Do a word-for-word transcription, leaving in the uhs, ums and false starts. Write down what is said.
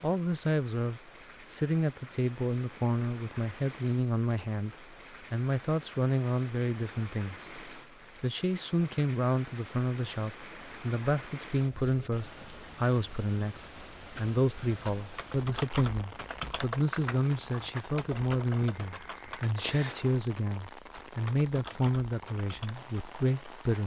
All this I observed, sitting at the table in the corner with my head leaning on my hand, and my thoughts running on very different things. The chaise soon came round to the front of the shop, and the baskets being put in first, I was put in next, and those three followed. What disappointment! But Missus Gummidge said she felt it more than we did, and shed tears again, and made that former declaration with great bitterness.